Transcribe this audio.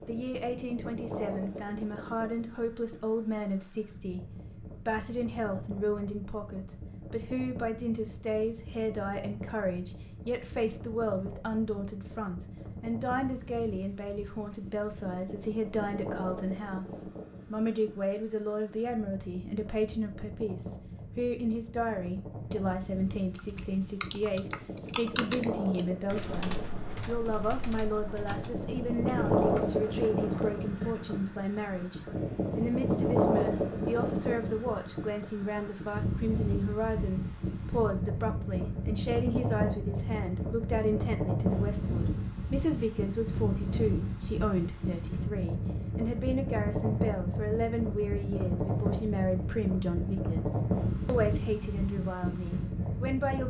The year 1827 found him a hardened, hopeless old man of 60, battered in health and ruined in pocket, but who, by dint of stays, hair dye, and courage, yet faced the world with undaunted front, and dined as gaily in bailiff haunted Belsize as he had dined at Carlton House. Marmaduke Wade was a Lord of the Admiralty and a patron of Pepys, who in his diary (July 17th, 1668) speaks of visiting him at Belsize. "Your lover, my Lord Bellasis, even now thinks to retrieve his broken fortunes by marriage." In the midst of this mirth, the officer of the watch, glancing round the fast crimsoning horizon, paused abruptly, and shading his eyes with his hand, looked out intently to the westward. Mrs. Vickers was 42, she owned 33, and had been a garrison belle for 11 weary years before she married prim John Vickers. "Always hated and reviled me. When by your